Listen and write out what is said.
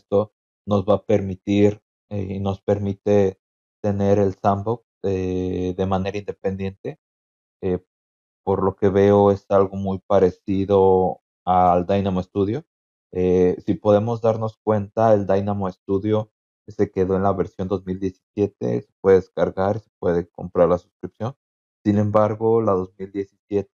esto nos va a permitir y nos permite tener el sandbox de manera independiente. Por lo que veo es algo muy parecido al Dynamo Studio. Si podemos darnos cuenta, el Dynamo Studio se quedó en la versión 2017, se puede descargar, se puede comprar la suscripción. Sin embargo, la 2017